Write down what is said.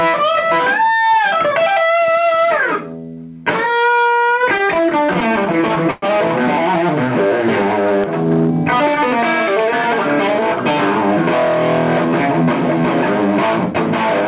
(no speech)